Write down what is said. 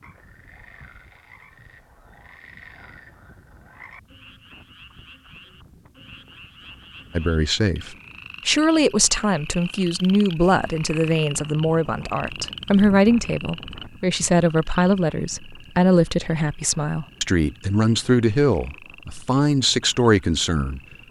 Library safe. Surely it was time to infuse new blood into the veins of the moribund art. From her writing table, where she sat over a pile of letters, Anna lifted her happy smile. Street that runs through the hill, a fine 6-story concern,